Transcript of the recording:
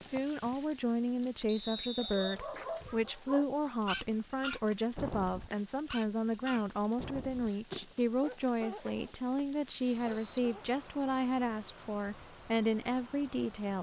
Soon all were joining in the chase after the bird, which flew or hopped in front or just above, and sometimes on the ground almost within reach. He wrote joyously, telling that she had received just what I had asked for, and in every detail